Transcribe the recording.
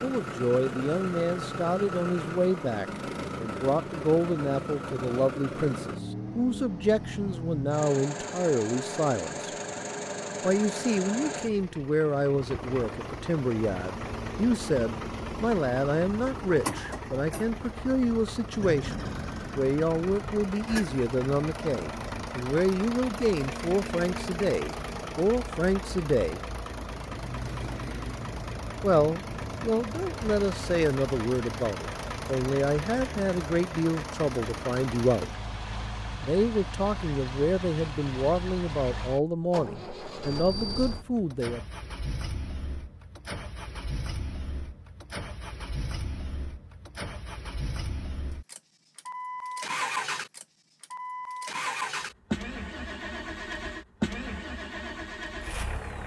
Full of joy, the young man started on his way back and brought the golden apple to the lovely princess, whose objections were now entirely silenced. Why, you see, when you came to where I was at work at the timber yard, you said, "My lad, I am not rich, but I can procure you a situation where your work will be easier than on the quay, and where you will gain 4 francs a day. 4 francs a day. Well, don't let us say another word about it, only I have had a great deal of trouble to find you out." They were talking of where they had been waddling about all the morning, and of the good food they had.